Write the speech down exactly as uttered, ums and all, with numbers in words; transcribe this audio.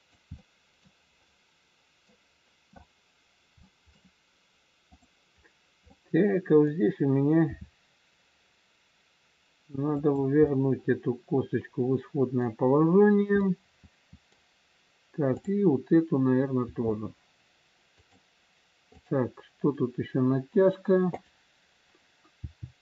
Так, а вот здесь у меня надо вернуть эту косточку в исходное положение. Так, и вот эту, наверное, тоже. Так, что тут еще натяжка?